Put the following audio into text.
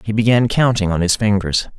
He began counting on his fingers.